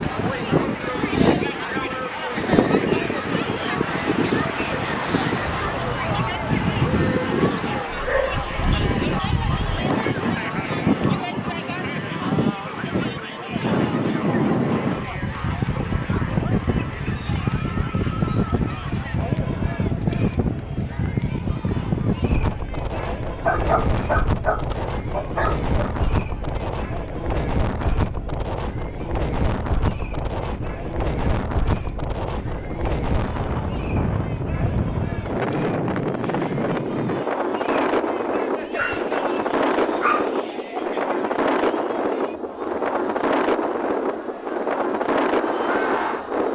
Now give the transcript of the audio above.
(no speech)